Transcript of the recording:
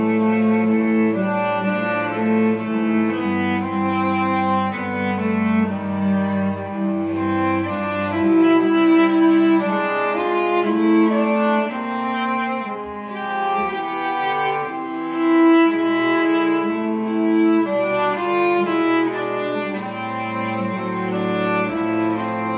(no speech)